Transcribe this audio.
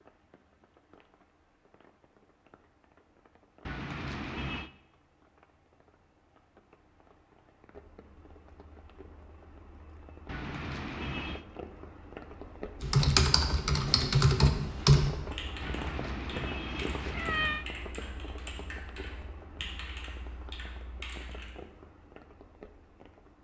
(no speech)